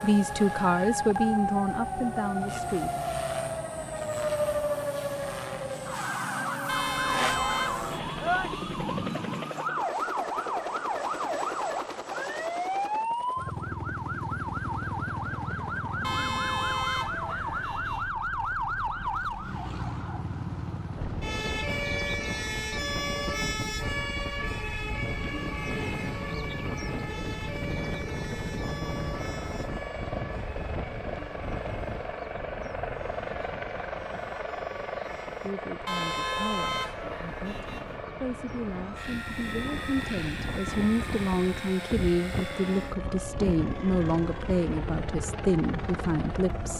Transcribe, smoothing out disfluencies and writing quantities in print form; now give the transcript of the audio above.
These two cars were being drawn up and down the street. Every kind of power, Quasibula seemed to be very content as he moved along tranquilly with the look of disdain no longer playing about his thin, refined lips.